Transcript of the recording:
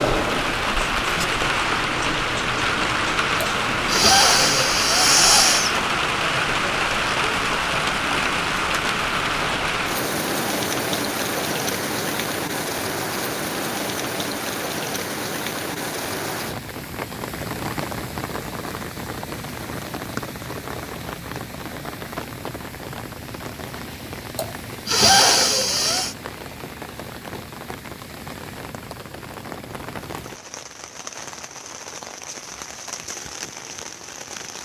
(no speech)